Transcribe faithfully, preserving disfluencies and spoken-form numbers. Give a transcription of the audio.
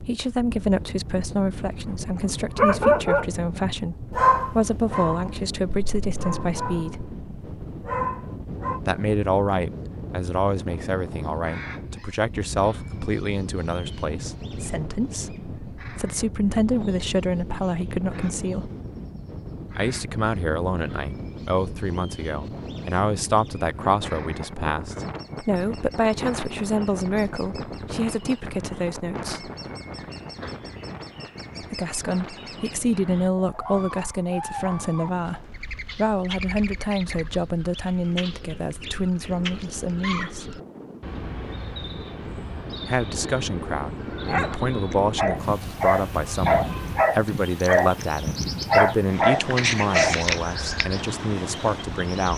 each of them given up to his personal reflections and constructing his future after his own fashion, was above all anxious to abridge the distance by speed. That made it all right, as it always makes everything all right, to project yourself completely into another's place. Sentence? Said the superintendent with a shudder and a pallor he could not conceal. I used to come out here alone at night, oh, three months ago, and I always stopped at that crossroad we just passed. No, but by a chance which resembles a miracle, she has a duplicate of those notes. The Gascon. He exceeded in ill luck all the Gasconades of France and Navarre. Raoul had a hundred times heard Job and D'Artagnan named together as the twins Romulus and Remus. Had a discussion crowd, and the point of abolishing the clubs was brought up by someone. Everybody there leapt at it. It had been in each one's mind, more or less, and it just needed a spark to bring it out.